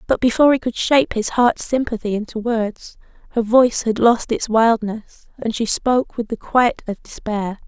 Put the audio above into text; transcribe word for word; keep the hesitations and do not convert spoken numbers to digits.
But before he could shape his heart's sympathy into words, her voice had lost its wildness, and she spoke with the quiet of despair.